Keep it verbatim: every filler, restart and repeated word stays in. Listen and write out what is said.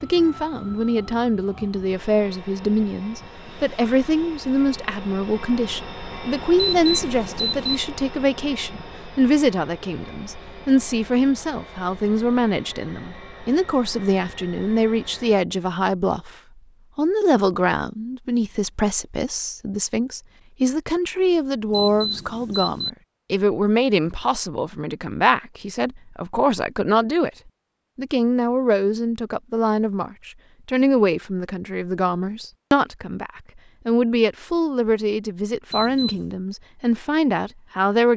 The king found, when he had time to look into the affairs of his dominions, that everything was in the most admirable condition. The queen then suggested that he should take a vacation and visit other kingdoms, and see for himself how things were managed in them. In the course of the afternoon they reached the edge of a high bluff. "On the level ground beneath this precipice," said the Sphinx, "is the country of the dwarfs called Gaumers." "If it were made impossible for me to come back," he said, "of course I could not do it." The king now arose and took up the line of march, turning away from the country of the Gaumers. He would not come back, and would be at full liberty to visit foreign kingdoms and find out how they were